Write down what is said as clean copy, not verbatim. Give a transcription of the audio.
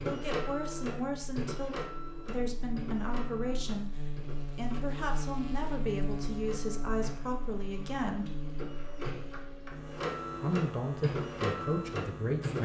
It'll get worse and worse until there's been an operation, and perhaps he'll never be able to use his eyes properly again. Undaunted, the approach of the great